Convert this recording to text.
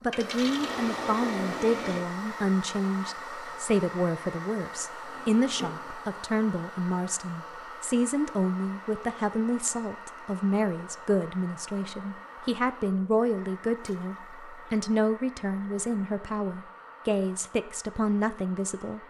But the greed and the following did go on unchanged, save it were for the worse, in the shop of Turnbull and Marston, seasoned only with the heavenly salt of Mary's good ministration. He had been royally good to her, and no return was in her power, gaze fixed upon nothing visible,